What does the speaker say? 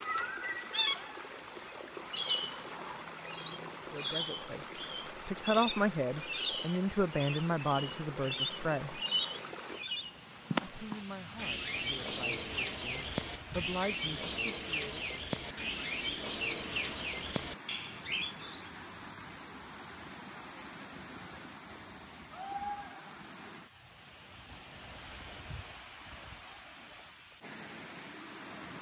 to a desert place, to cut off my head, and then to abandon my body to the birds of prey. "A pain in my heart," he replied cheerfully, "obliged me to speak to you."